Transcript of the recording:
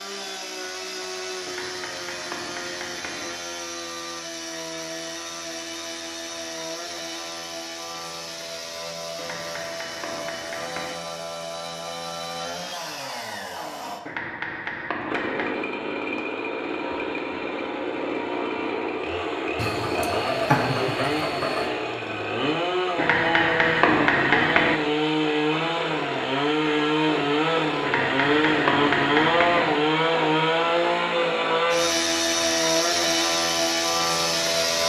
(no speech)